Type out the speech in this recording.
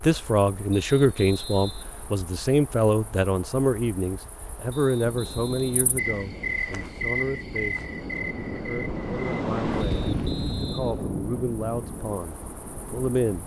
This frog in the sugarcane swamp was the same fellow that on summer evenings, ever and ever so many years ago, in sonorous space, heard a quarter of a mile away, the call from Reuben Loud's pond. Pull him in.